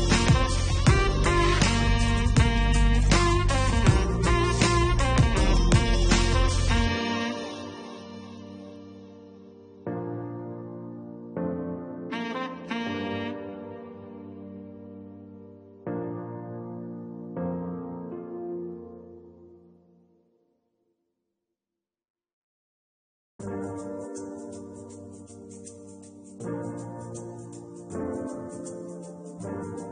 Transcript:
(no speech)